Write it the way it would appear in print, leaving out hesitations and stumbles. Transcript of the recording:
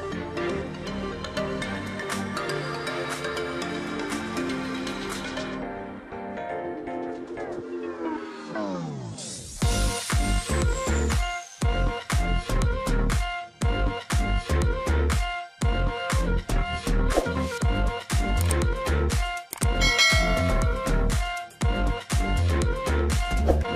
(no speech)